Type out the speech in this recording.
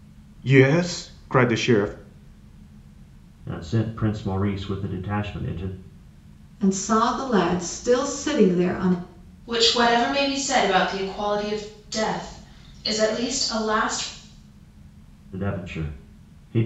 "Yes?" cried the sheriff. Sent Prince Maurice with the detachment, Injun. And saw the lad still sitting there on it. Which, whatever may be said about the equality of death, is at least a last... The Devonshire.